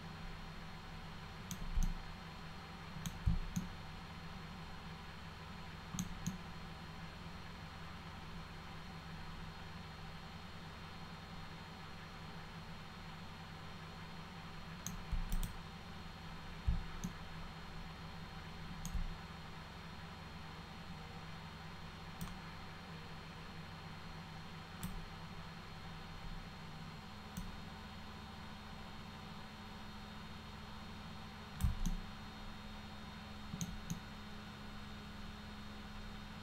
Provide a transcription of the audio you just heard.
(no speech)